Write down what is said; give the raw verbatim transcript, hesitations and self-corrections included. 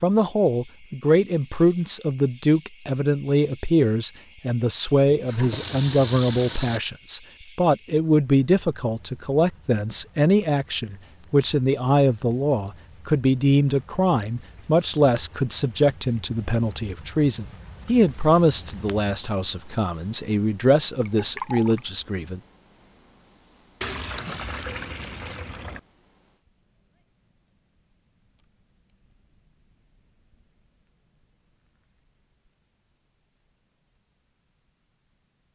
From the whole, the great imprudence of the Duke evidently appears, and the sway of his ungovernable passions. But it would be difficult to collect thence any action which in the eye of the law could be deemed a crime, much less could subject him to the penalty of treason. He had promised to the last House of Commons a redress of this religious grievance,